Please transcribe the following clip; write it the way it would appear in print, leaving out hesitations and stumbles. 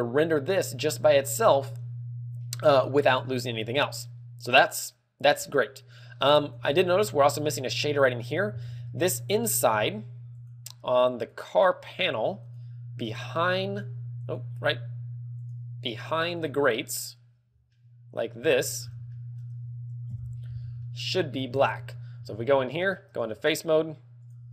render this just by itself without losing anything else. So that's great. I did notice we're also missing a shader right in here. This inside on the car panel behind the grates like this should be black. So if we go in here, go into face mode,